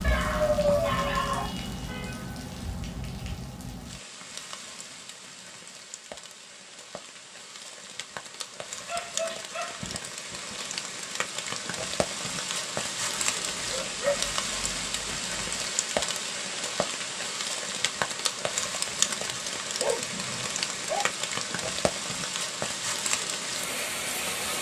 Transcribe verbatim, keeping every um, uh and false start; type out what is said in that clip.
(no speech)